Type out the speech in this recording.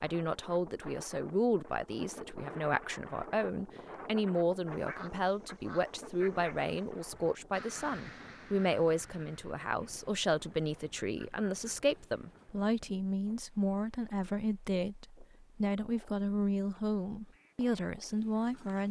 I do not hold that we are so ruled by these that we have no action of our own, any more than we are compelled to be wet through by rain or scorched by the sun. We may always come into a house or shelter beneath a tree and thus escape them. Blighty means more than ever it did, now that we've got a real home. The others, and why weren't